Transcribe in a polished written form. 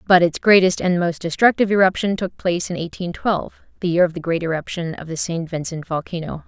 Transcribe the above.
but its greatest and most destructive eruption took place in 1812, the year of the Great Eruption of the St. Vincent volcano.